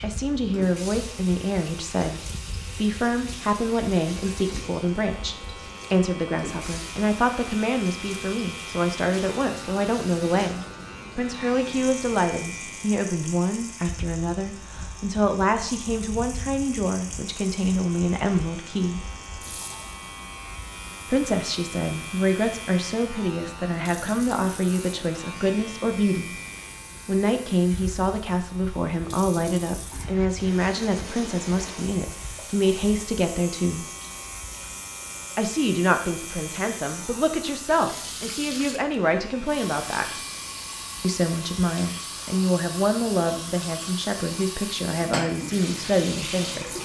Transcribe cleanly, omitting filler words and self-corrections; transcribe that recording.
I seemed to hear a voice in the air which said, "Be firm, happen what may, and seek the golden branch," answered the grasshopper, and I thought the command must be for me, so I started at once, though I don't know the way. Prince Curlicue was delighted. He opened one after another, until at last he came to one tiny drawer, which contained only an emerald key. "Princess," she said, "your regrets are so piteous that I have come to offer you the choice of goodness or beauty." When night came, he saw the castle before him all lighted up, and as he imagined that the princess must be in it, he made haste to get there too. "I see you do not think the prince handsome, but look at yourself, and see if you have any right to complain about that. You so much admire, and you will have won the love of the handsome shepherd whose picture I have already seen you studying with interest."